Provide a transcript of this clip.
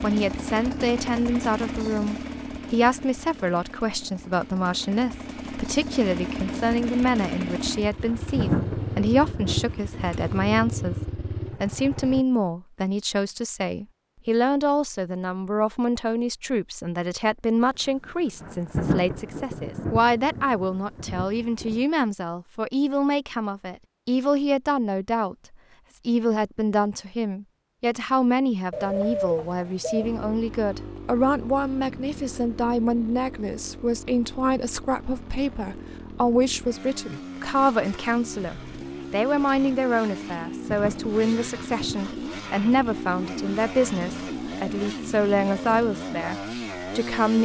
When he had sent the attendants out of the room, he asked me several odd questions about the Marchioness, particularly concerning the manner in which she had been seized, and he often shook his head at my answers, and seemed to mean more than he chose to say. He learned also the number of Montoni's troops, and that it had been much increased since his late successes. Why, that I will not tell even to you, ma'amselle, for evil may come of it. Evil he had done, no doubt, as evil had been done to him. Yet how many have done evil while receiving only good? Around one magnificent diamond necklace was entwined a scrap of paper, on which was written, "Carver and Counsellor." They were minding their own affairs, so as to win the succession, and never found it in their business, at least so long as I was there, to come